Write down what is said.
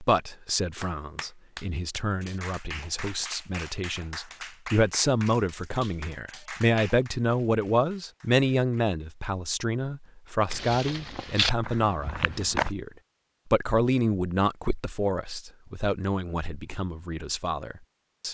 "But," said Franz, in his turn interrupting his host's meditations, "you had some motive for coming here. May I beg to know what it was?" Many young men of Palestrina, Frascati, and Pampinara had disappeared, but Carlini would not quit the forest without knowing what had become of Rita's father.